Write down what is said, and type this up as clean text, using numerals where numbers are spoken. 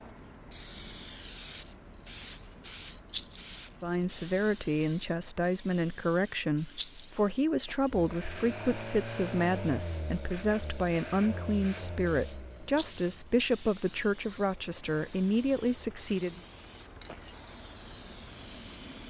divine severity in chastisement and correction, for he was troubled with frequent fits of madness, and possessed by an unclean spirit. Justus, Bishop of the Church of Rochester, immediately succeeded